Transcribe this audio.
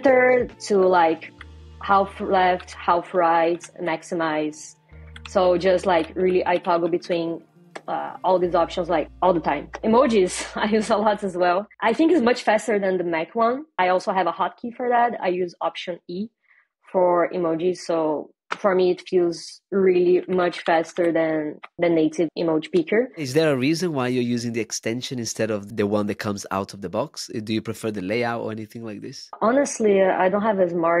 to like half left, half right, maximize. So just like really I toggle between all these options like all the time. Emojis, I use a lot as well. I think it's much faster than the Mac one. I also have a hotkey for that. I use Option E for emojis. So for me, it feels really much faster than the native emoji picker. Is there a reason why you're using the extension instead of the one that comes out of the box? Do you prefer the layout or anything like this? Honestly, I don't have a smart